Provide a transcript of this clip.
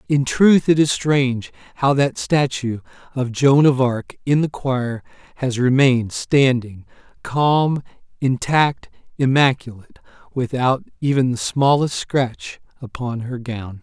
In truth, it is strange how that statue of Joan of Arc in the choir has remained standing, calm, intact, immaculate, without even the smallest scratch upon her gown.